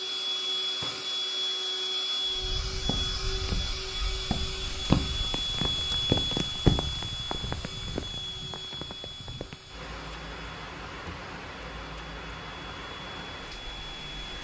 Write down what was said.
(no speech)